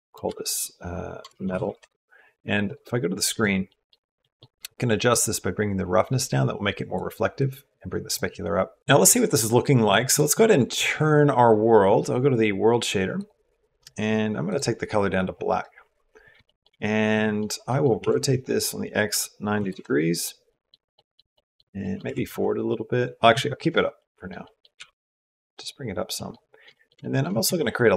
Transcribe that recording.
call this metal. And if I go to the screen, I can adjust this by bringing the roughness down. That will make it more reflective, and bring the specular up. Now let's see what this is looking like. So let's go ahead and turn our world. I'll go to the world shader, and I'm going to take the color down to black. And I will rotate this on the X 90 degrees and maybe forward a little bit. Actually, I'll keep it up for now. Just bring it up some. And then I'm also going to create a